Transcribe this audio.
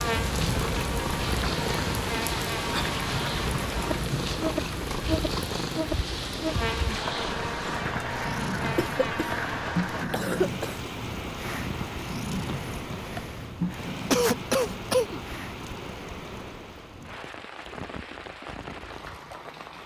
(no speech)